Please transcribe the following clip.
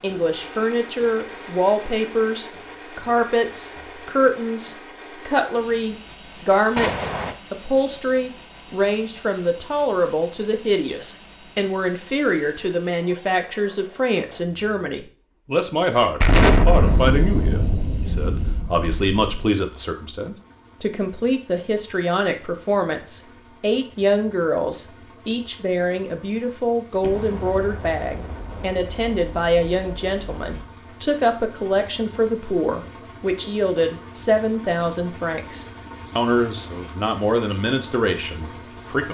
English furniture, wallpapers, carpets, curtains, cutlery, garments, upholstery ranged from the tolerable to the hideous, and were inferior to the manufactures of France and Germany. "Bless my heart, what part of finding you here?" he said, obviously much pleased at the circumstance. To complete the histrionic performance, 8 young girls, each bearing a beautiful gold-embroidered bag, and attended by a young gentleman, took up a collection for the poor, which yielded 7,000 francs. Encounters of not more than a minute's duration, frequently